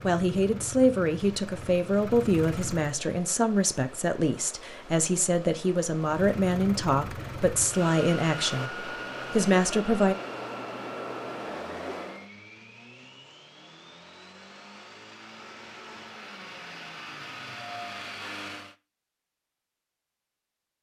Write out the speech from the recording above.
While he hated slavery, he took a favorable view of his master in some respects at least, as he said that he was a moderate man in talk, but sly in action. His master provided